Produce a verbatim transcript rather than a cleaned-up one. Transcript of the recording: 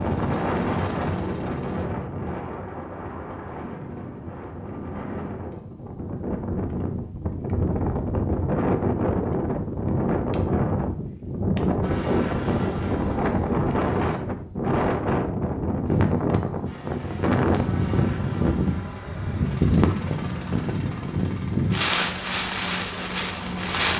(no speech)